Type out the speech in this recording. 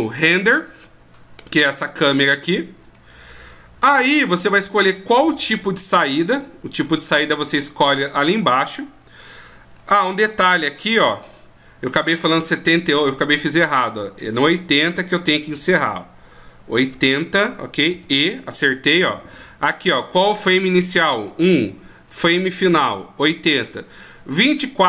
o render, que é essa câmera aqui. Aí você vai escolher qual o tipo de saída. O tipo de saída você escolhe ali embaixo. Ah, um detalhe aqui, ó. Eu acabei falando 78, fiz errado, ó. É no 80 que eu tenho que encerrar. 80, ok? E, acertei, ó. Aqui, ó, qual o frame inicial? 1. Frame final, 80. 24.